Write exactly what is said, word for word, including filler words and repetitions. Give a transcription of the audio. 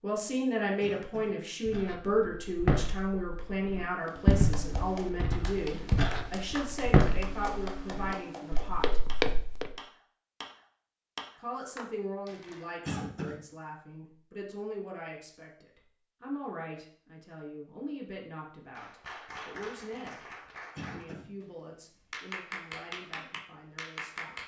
Well, seeing that I made a point of shooting a bird or two each time we were planning out our places and all we meant to do, I should say that they thought we were providing for the pot. Call it something wrong if you like, said Briggs, laughing, but it's only what I expected. I'm all right, I tell you, only a bit knocked about. But where's Ned? Give me a few bullets when they come riding back to find their way stopped.